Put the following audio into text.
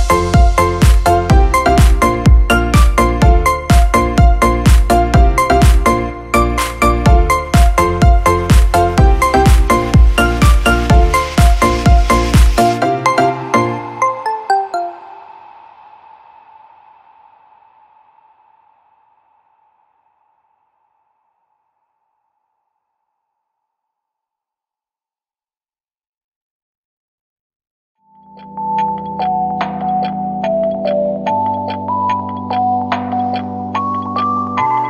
(no speech)